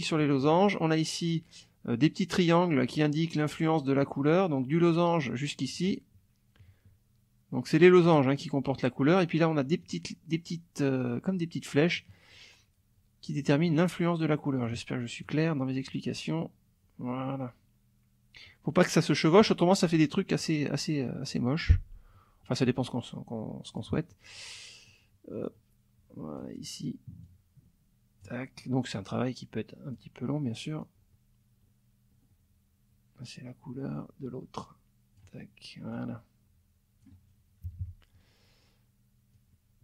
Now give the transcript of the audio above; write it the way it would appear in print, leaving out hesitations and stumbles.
sur les losanges, on a ici des petits triangles qui indiquent l'influence de la couleur, donc du losange jusqu'ici. Donc c'est les losanges qui comportent la couleur, et puis là on a comme des petites flèches qui déterminent l'influence de la couleur. J'espère que je suis clair dans mes explications. Voilà. Faut pas que ça se chevauche, autrement ça fait des trucs assez moches. Enfin ça dépend ce qu'on souhaite. Voilà, ici. Tac. Donc c'est un travail qui peut être un petit peu long bien sûr. C'est la couleur de l'autre. Tac, voilà.